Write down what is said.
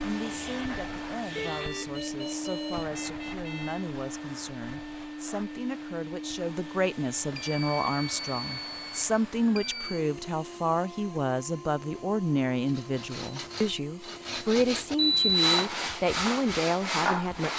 In listened at the end of our resources, so far as securing money was concerned, something occurred which showed the greatness of General Armstrong, something which proved how far he was above the ordinary individual. For it has seemed to me that you and Dale haven't had much